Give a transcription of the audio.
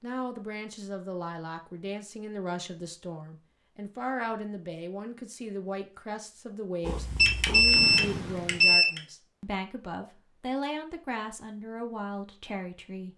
Now the branches of the lilac were dancing in the rush of the storm, and far out in the bay one could see the white crests of the waves gleaming through the growing darkness. Back above, they lay on the grass under a wild cherry tree,